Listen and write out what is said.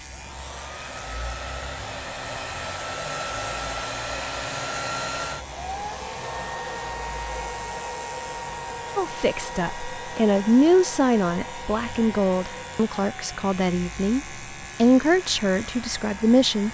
All fixed up, and a new sign on it, black and gold. Clarks called that evening and encouraged her to describe the mission.